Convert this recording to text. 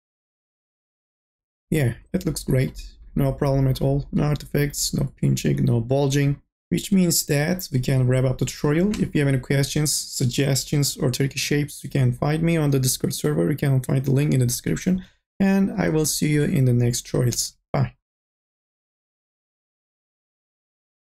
Yeah, it looks great. No problem at all. No artifacts, no pinching, no bulging. Which means that we can wrap up the tutorial. If you have any questions, suggestions, or tricky shapes, you can find me on the Discord server. You can find the link in the description. And I will see you in the next tutorials. Bye.